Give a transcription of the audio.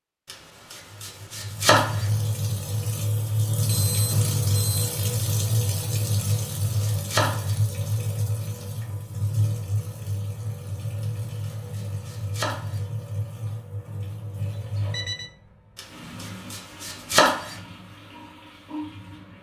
(no speech)